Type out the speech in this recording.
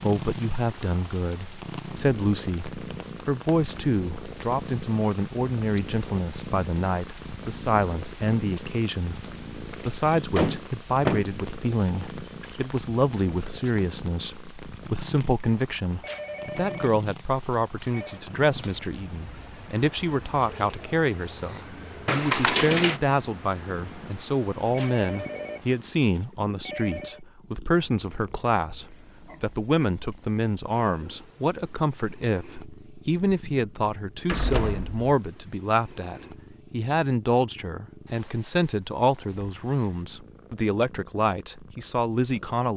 "Oh, but you have done good," said Lucy. Her voice, too, dropped into more than ordinary gentleness by the night, the silence, and the occasion, besides which it vibrated with feeling. It was lovely with seriousness, with simple conviction. If that girl had proper opportunity to dress Mr. Eden, and if she were taught how to carry herself, he would be fairly dazzled by her, and so would all men he had seen on the streets, with persons of her class, that the women took the men's arms. What a comfort if, even if he had thought her too silly and morbid to be laughed at, he had indulged her, and consented to alter those rooms. With the electric light, he saw Lizzie Connolly